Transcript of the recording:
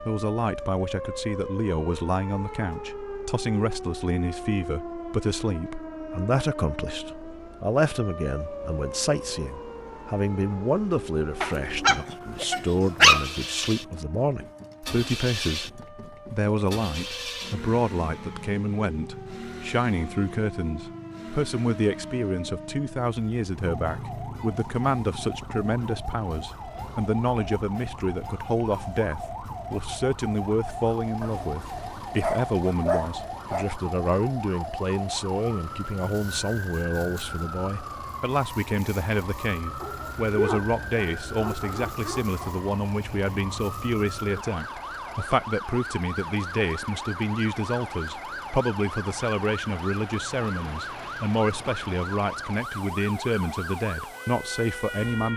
There was a light by which I could see that Leo was lying on the couch, tossing restlessly in his fever, but asleep. And that accomplished, I left him again and went sightseeing, having been wonderfully refreshed and restored by a good sleep of the morning. 30 paces. There was a light, a broad light that came and went, shining through curtains. A person with the experience of 2,000 years at her back, with the command of such tremendous powers, and the knowledge of a mystery that could hold off death, was certainly worth falling in love with, if ever woman was. I drifted around doing plain sewing and keeping a home somewhere always for the boy. At last we came to the head of the cave, where there was a rock dais almost exactly similar to the one on which we had been so furiously attacked, a fact that proved to me that these dais must have been used as altars, probably for the celebration of religious ceremonies, and more especially of rites connected with the interment of the dead, not safe for any man